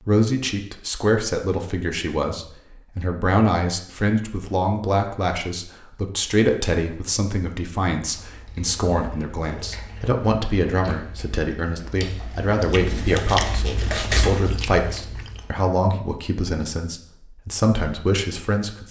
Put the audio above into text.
Rosy-cheeked, square-set little figure she was, and her brown eyes, fringed with long black lashes, looked straight at Teddy with something of defiance and scorn in their glance. "I don't want to be a drummer," said Teddy earnestly. "I'd rather wait and be a proper soldier, a soldier that fights, or how long he will keep his innocence, and sometimes wish his friends could